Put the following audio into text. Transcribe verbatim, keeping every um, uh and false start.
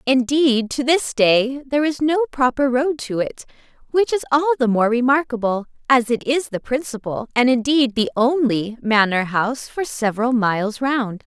Indeed, to this day, there is no proper road to it, which is all the more remarkable, as it is the principal, and indeed the only, manor house for several miles round.